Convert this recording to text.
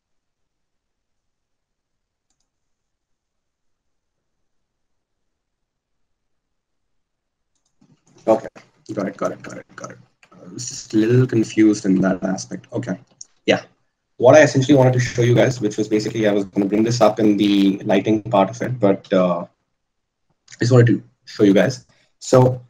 Okay, got it. I was just a little confused in that aspect. Okay, yeah. What I essentially wanted to show you guys, which was basically, I was going to bring this up in the lighting part of it, but I just wanted to show you guys. So